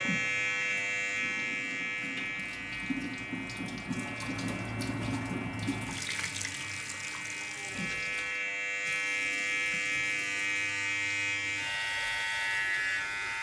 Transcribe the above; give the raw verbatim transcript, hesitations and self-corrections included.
(no speech)